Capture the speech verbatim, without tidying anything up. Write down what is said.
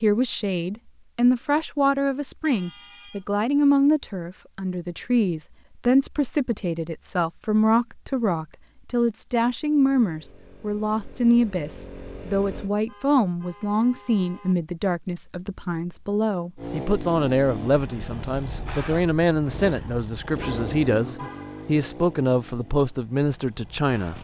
Here was shade, and the fresh water of a spring that gliding among the turf under the trees thence precipitated itself from rock to rock till its dashing murmurs were lost in the abyss, though its white foam was long seen amid the darkness of the pines below. He puts on an air of levity sometimes, but there ain't a man in the Senate knows the Scriptures as he does. He is spoken of for the post of Minister to China,